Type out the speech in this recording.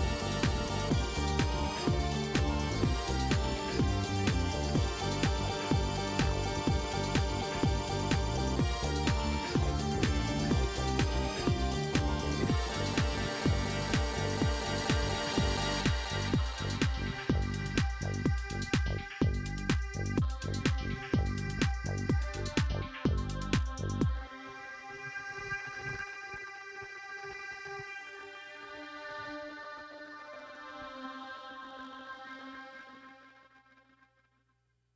(no speech)